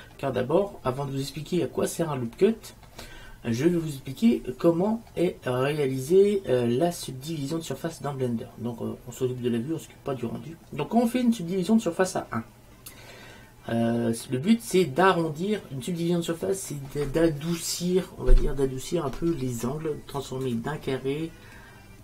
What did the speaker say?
Car d'abord, avant de vous expliquer à quoi sert un loop cut, je vais vous expliquer comment est réalisée la subdivision de surface dans Blender. Donc on s'occupe de la vue, on ne s'occupe pas du rendu. Donc quand on fait une subdivision de surface à 1, le but c'est d'arrondir. Une subdivision de surface, c'est d'adoucir, on va dire, d'adoucir un peu les angles, de transformer d'un carré